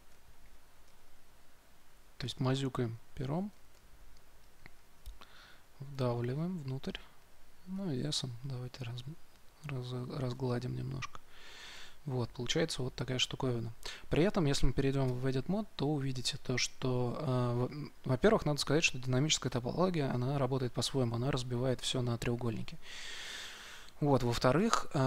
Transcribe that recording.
То есть мазюкаем пером, вдавливаем внутрь, ну и S давайте разгладим немножко. Вот, получается вот такая штуковина. При этом, если мы перейдем в Edit Mode, то увидите то, что, во-первых, надо сказать, что динамическая топология, она работает по-своему, она разбивает все на треугольники. Вот, во-вторых,